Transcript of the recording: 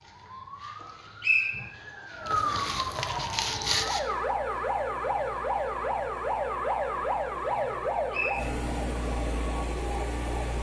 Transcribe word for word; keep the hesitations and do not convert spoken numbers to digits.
(no speech)